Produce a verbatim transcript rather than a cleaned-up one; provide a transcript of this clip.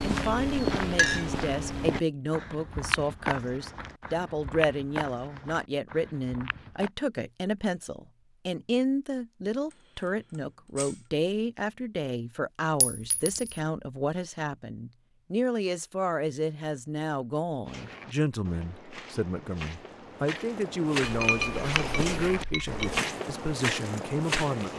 and finding on Mason's desk a big notebook with soft covers, dappled red and yellow, not yet written in, I took it and a pencil, and in the little turret nook wrote day after day for hours this account of what has happened, nearly as far as it has now gone. Gentlemen, said Montgomery, I think that you will acknowledge that I have been very patient with you. This position came upon me